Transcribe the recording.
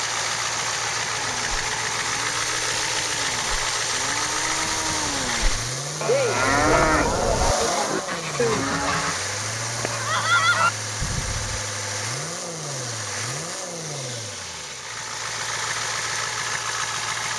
(no speech)